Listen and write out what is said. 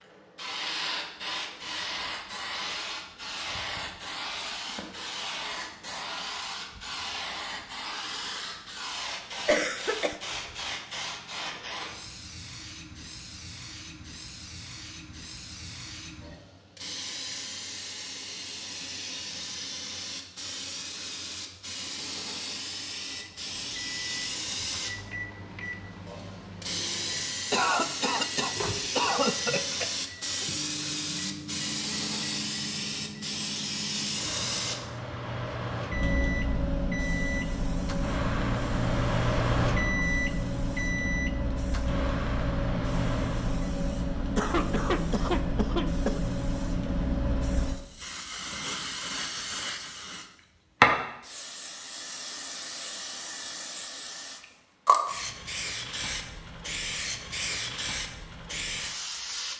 (no speech)